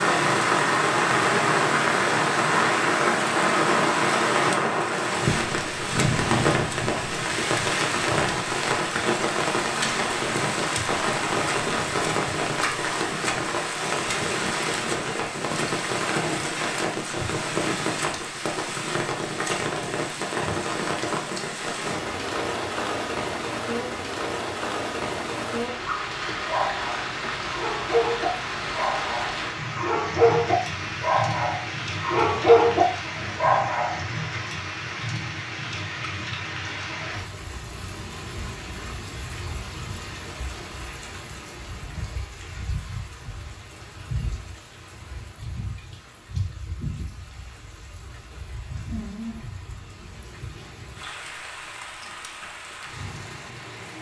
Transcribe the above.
(no speech)